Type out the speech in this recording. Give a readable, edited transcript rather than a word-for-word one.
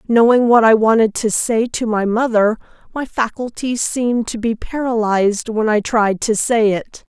Knowing what I wanted to say to my mother, my faculties seemed to be paralyzed when I tried to say it.